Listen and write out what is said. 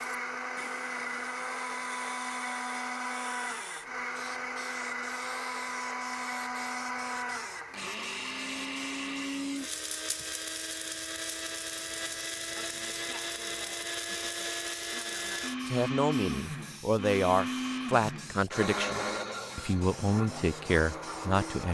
Have no meaning, or they are flat contradictions. If you will only take care not to